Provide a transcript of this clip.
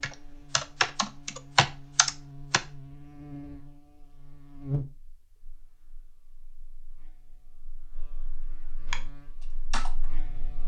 (no speech)